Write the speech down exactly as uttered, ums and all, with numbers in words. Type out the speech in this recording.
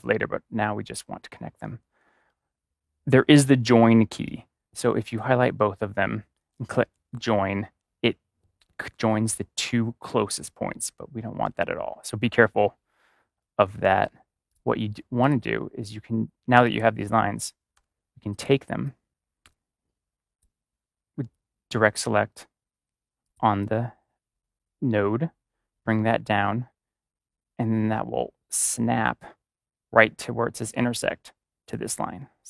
later, but now we just want to connect them. There is the join key. So if you highlight both of them and click join, it joins the two closest points, but we don't want that at all. So be careful of that. What you want to do is you can, now that you have these lines, you can take them with direct select on the node, bring that down, and then that will snap right to where it says intersect to this line. So